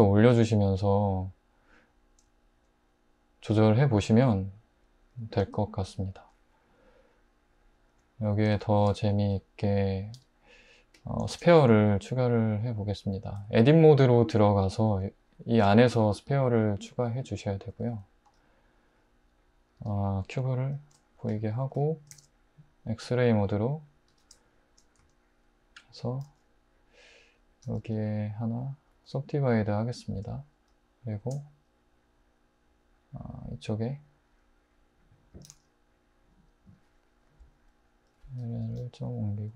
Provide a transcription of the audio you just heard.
올려주시면서 조절해 보시면 될 것 같습니다. 여기에 더 재미있게 스페어를 추가를 해 보겠습니다. 에딧 모드로 들어가서 이 안에서 스페어를 추가해 주셔야 되고요. 큐브를 보이게 하고 엑스레이 모드로 해서 여기에 하나 सब디바이드 하겠습니다. 그리고 이쪽에 얘를 좀 옮기고